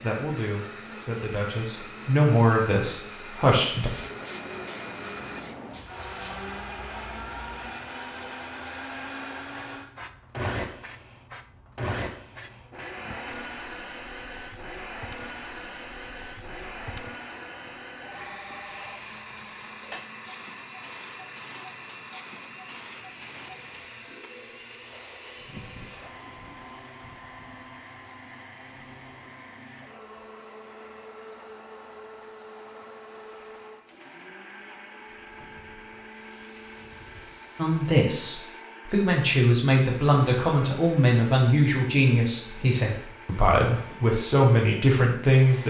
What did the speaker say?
"That will do," said the Duchess. "No more of this. Hush!" This. Fu Manchu has made the blunder common to all men of unusual genius, he said. "But with so many different things